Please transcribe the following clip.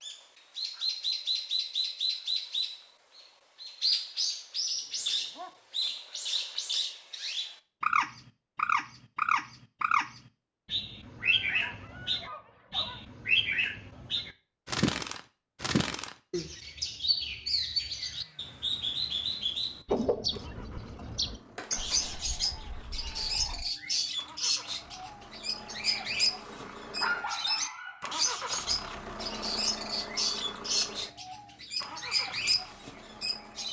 (no speech)